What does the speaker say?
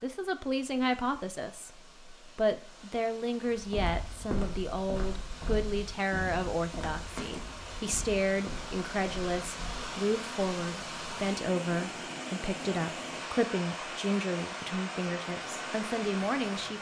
This is a pleasing hypothesis, but there lingers yet some of the old, goodly terror of orthodoxy. He stared, incredulous, moved forward, bent over, and picked it up, clipping it gingerly between fingertips. On Sunday morning, she